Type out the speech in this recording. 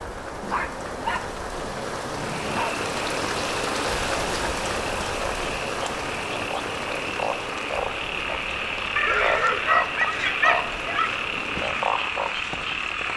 (no speech)